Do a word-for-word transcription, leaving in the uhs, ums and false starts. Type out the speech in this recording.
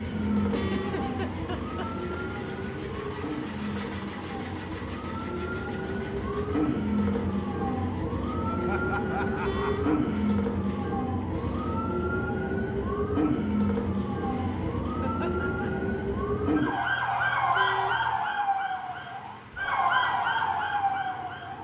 (no speech)